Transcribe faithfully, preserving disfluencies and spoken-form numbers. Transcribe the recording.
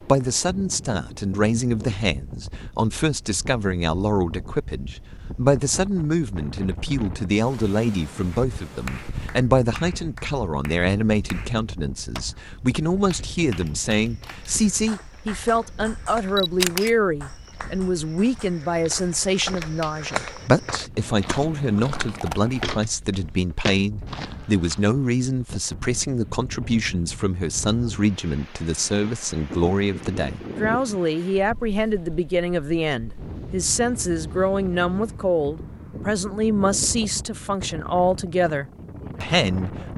By the sudden start and raising of the hands, on first discovering our laureled equipage, by the sudden movement and appeal to the elder lady from both of them, and by the heightened colour on their animated countenances, we can almost hear them saying, "Cece." He felt unutterably weary, and was weakened by a sensation of nausea. But if I told her not of the bloody price that had been paid, there was no reason for suppressing the contributions from her son's regiment to the service and glory of the day. Drowsily, he apprehended the beginning of the end. His senses, growing numb with cold, presently must cease to function altogether. Hand